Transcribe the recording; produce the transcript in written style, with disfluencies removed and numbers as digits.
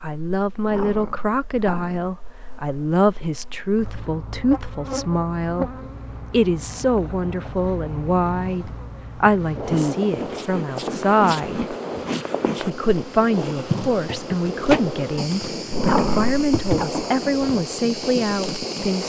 I love my little crocodile, I love his truthful, toothful smile. It is so wonderful and wide, I like to see it from outside. We couldn't find you, of course, and we couldn't get in, but the firemen told us everyone was safely out. Things